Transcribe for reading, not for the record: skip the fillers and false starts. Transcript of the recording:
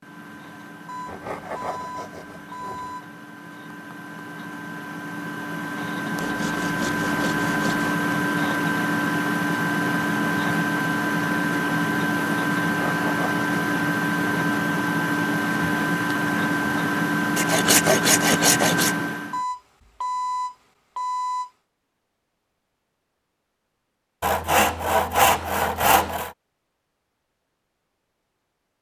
(no speech)